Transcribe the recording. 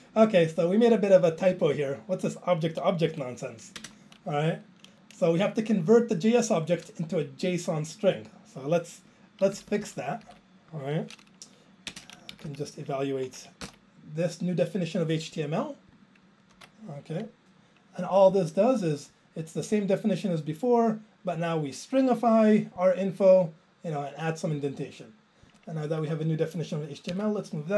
Okay, so we made a bit of a typo here. What's this object-to-object nonsense? All right, so we have to convert the JS object into a JSON string. So let's fix that. All right, I can just evaluate this new definition of HTML. Okay, and all this does is it's the same definition as before, but now we stringify our info, and add some indentation. And now that we have a new definition of HTML, let's move that.